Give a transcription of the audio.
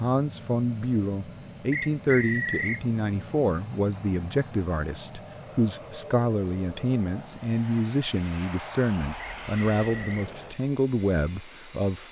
Hans von Bülow (1830 1894) was the objective artist, whose scholarly attainments and musicianly discernment unraveled the most tangled web of